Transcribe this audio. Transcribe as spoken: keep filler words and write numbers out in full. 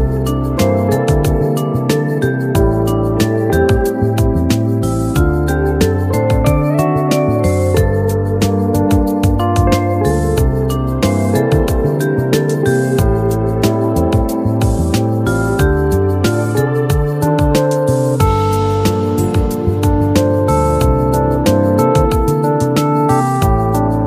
(no speech)